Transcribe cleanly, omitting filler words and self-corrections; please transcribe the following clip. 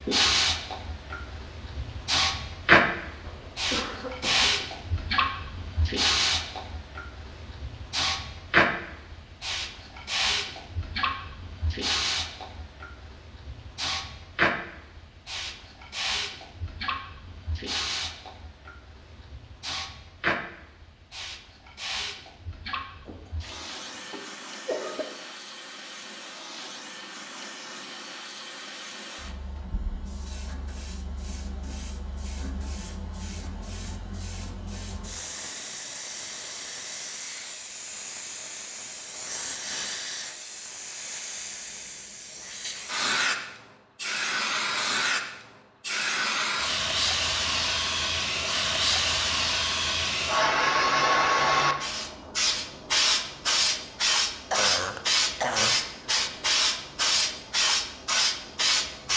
(no speech)